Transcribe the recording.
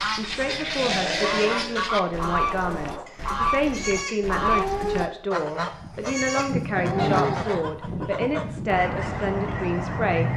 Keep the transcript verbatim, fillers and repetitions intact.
And straight before her stood the angel of God in white garments. The same she had seen that night at the church door, but he no longer carried the sharp sword, but in its stead a splendid green spray.